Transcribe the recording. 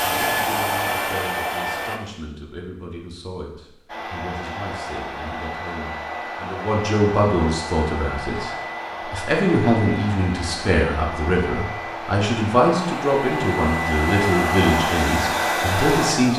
The astonishment of everybody who saw it, and what his wife said when he got home, and of what Joe Buggles thought about it. If ever you have an evening to spare up the river, I should advise you to drop into one of the little village inns and take a seat